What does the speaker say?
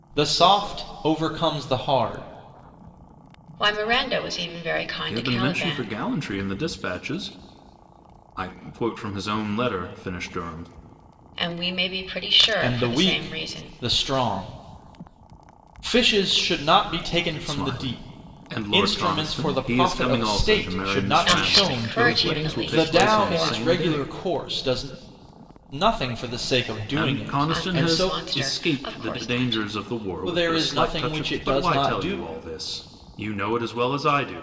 The soft overcomes the hard. Why, Miranda was even very kind to Caliban. He had been mentioned for gallantry in the dispatches. I quote from his own letter, finished Durham. And we may be pretty sure for the same reason. The strong. Fishes should not be taken from the deep. And instruments for the profit of the state should not be shown to the Tao in its regular course does nothing for the sake of doing it. Coniston has escaped the dangers of the war. Well, there is nothing which it does not do. All this? You know it as well as I do.